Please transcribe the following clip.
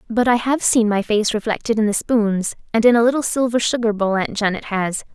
But I have seen my face reflected in the spoons, and in a little silver sugar bowl Aunt Janet has.